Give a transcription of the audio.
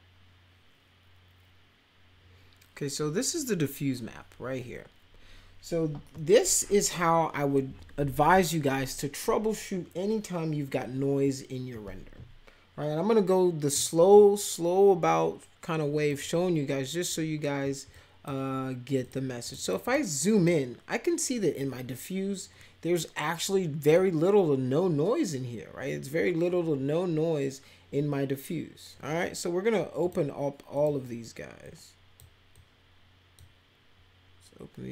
Okay, so this is the diffuse map right here. So this is how I would advise you guys to troubleshoot anytime you've got noise in your render. All right, I'm gonna go the slow about kind of way of showing you guys, just so you guys get the message. So if I zoom in, I can see that in my diffuse, there's actually very little to no noise in here, right? It's very little to no noise in my diffuse. All right, so we're gonna open up all of these guys. Let's open these.